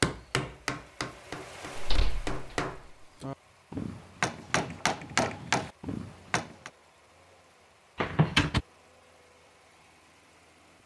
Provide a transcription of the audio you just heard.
(no speech)